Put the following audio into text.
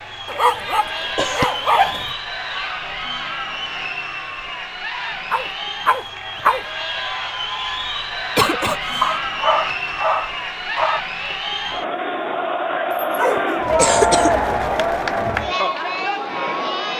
(no speech)